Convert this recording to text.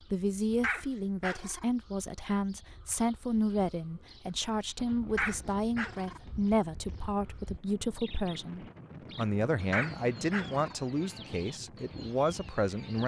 The vizier, feeling that his end was at hand, sent for Noureddin and charged him with his dying breath never to part with the beautiful Persian. On the other hand, I didn't want to lose the case. It was a present in